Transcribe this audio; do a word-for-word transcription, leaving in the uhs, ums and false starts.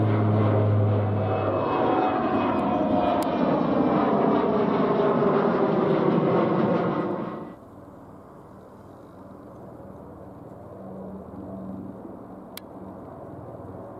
(no speech)